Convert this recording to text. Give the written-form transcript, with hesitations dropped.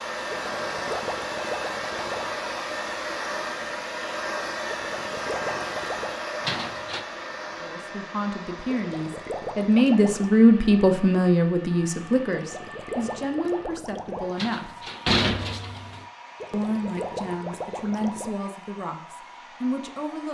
Who haunted the Pyrenees had made this rude people familiar with the use of liquors is generally perceptible enough. Born like gems, the tremendous walls of the rocks, and which overlook